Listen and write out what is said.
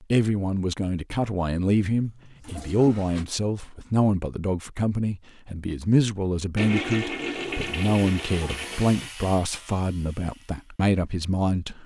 Everyone was going to cut away and leave him. He'd be all by himself, with no one but the dog for company, and be as miserable as a bandicoot, but no one cared a blank brass farden about that. Made up his mind